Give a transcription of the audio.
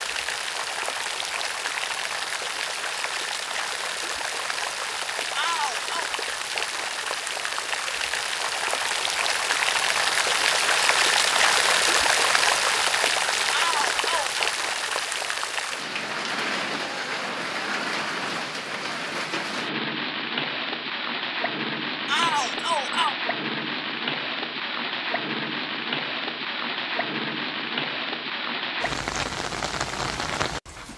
(no speech)